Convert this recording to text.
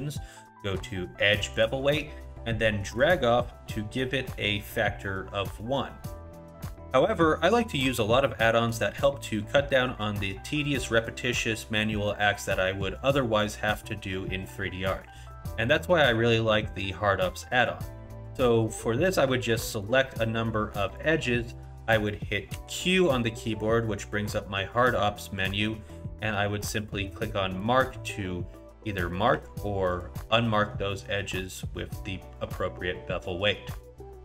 go to edge bevel weight, and then drag up to give it a factor of 1. However, I like to use a lot of add-ons that help to cut down on the tedious, repetitious manual acts that I would otherwise have to do in 3D art. And that's why I really like the HardUps add-on. So for this, I would just select a number of edges. I would hit Q on the keyboard, which brings up my HardUps menu, and I would simply click on Mark to either mark or unmark those edges with the appropriate bevel weight.